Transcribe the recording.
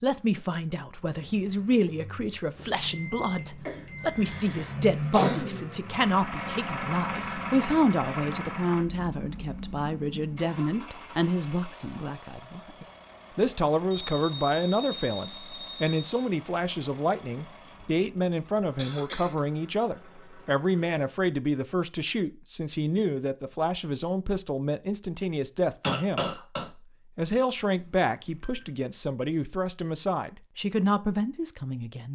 Let me find out whether he is really a creature of flesh and blood. Let me see his dead body, since he cannot be taken alive." We found our way to the Crown Tavern kept by Richard Davenant and his buxom black-eyed wife. This Tulliver was covered by another Phelan, and in so many flashes of lightning, the 8 men in front of him were covering each other, every man afraid to be the first to shoot, since he knew that the flash of his own pistol meant instantaneous death for him. As Hale shrank back, he pushed against somebody who thrust him aside. "She could not prevent his coming again.